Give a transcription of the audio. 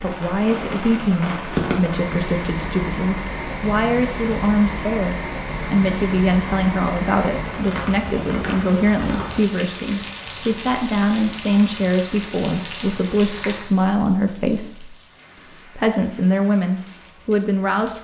But why is it weeping? Mitya persisted stupidly. Why are its little arms bare? And Mitya began telling her all about it, disconnectedly, incoherently, feverishly. She sat down in the same chair as before, with a blissful smile on her face. Peasants and their women, who had been roused